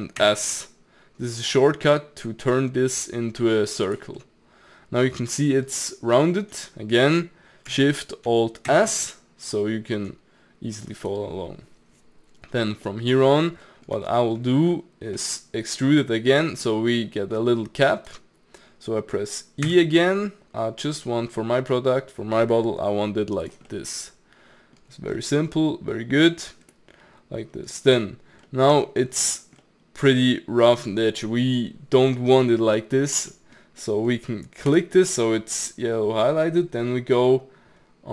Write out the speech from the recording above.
S. This is a shortcut to turn this into a circle. Now you can see it's rounded. Again, Shift Alt S, so you can easily follow along. Then from here on, what I will do is extrude it again, so we get a little cap. So I press E again. I just want for my product, for my bottle, I want it like this. It's very simple, very good, like this. Then now it's pretty rough in the edge. We don't want it like this, so we can click this so it's yellow highlighted. Then we go